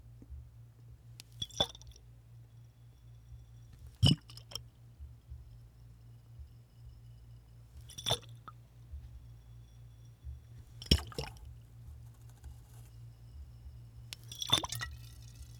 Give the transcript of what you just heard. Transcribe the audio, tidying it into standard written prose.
(no speech)